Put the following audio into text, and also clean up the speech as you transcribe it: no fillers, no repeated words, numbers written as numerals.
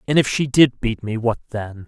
And if she did beat me, what then?